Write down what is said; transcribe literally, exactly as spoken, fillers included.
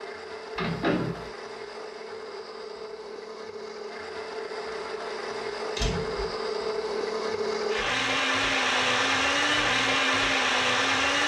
(no speech)